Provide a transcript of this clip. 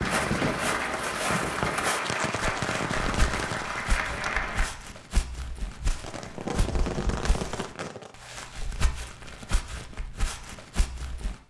(no speech)